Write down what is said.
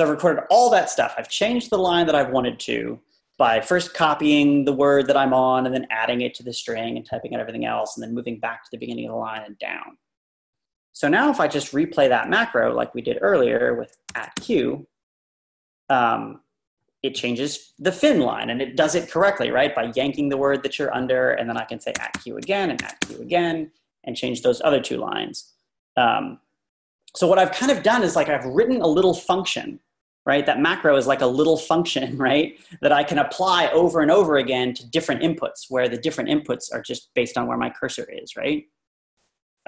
I've recorded all that stuff. I've changed the line that I've wanted to by first copying the word that I'm on and then adding it to the string and typing out everything else and then moving back to the beginning of the line and down. So now if I just replay that macro like we did earlier with @q, it changes the fin line and it does it correctly, right? By yanking the word that you're under, and then I can say @q again and @q again and change those other two lines. So what I've kind of done is like I've written a little function, right? That macro is like a little function, right? That I can apply over and over again to different inputs, where the different inputs are just based on where my cursor is, right?